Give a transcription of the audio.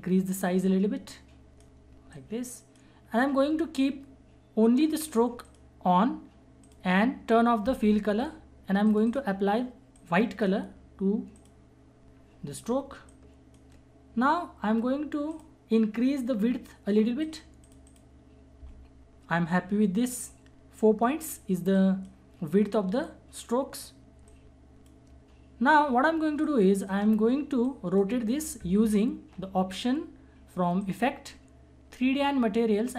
increase the size a little bit like this, and I'm going to keep only the stroke on and turn off the fill color, and I'm going to apply white color to the stroke. Now I'm going to increase the width a little bit. I'm happy with this. 4 points is the width of the strokes. Now what I'm going to do is I'm going to rotate this using the option from Effect, 3D and Materials